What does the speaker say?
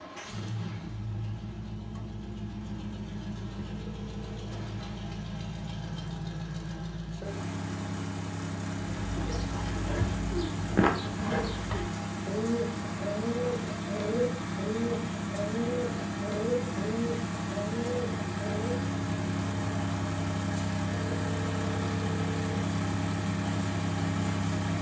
(no speech)